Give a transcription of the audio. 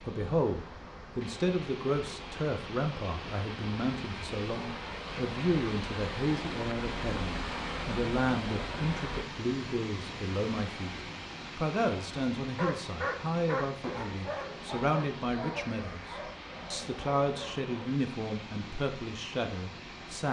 For behold, instead of the gross turf rampart I had been mounting for so long, a view into the hazy air of heaven, and a land with intricate blue hills below my feet. Pragal stands on a hillside, high above the Uri, surrounded by rich meadows. The clouds shed a uniform and purplish shadow